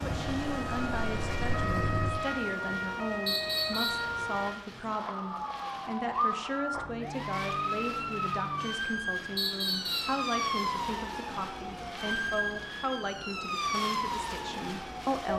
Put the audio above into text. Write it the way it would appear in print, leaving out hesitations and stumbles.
What she knew an unbiased judgment, steadier than her own, must solve the problem, and that her surest way to Garth lay through the doctor's consulting room. How like him to think of the coffee, and oh, how like him to be coming to the station. Oh,